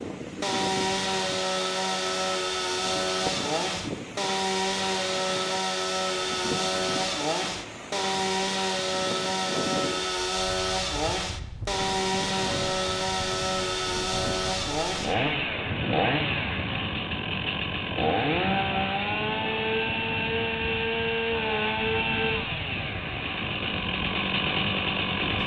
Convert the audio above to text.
(no speech)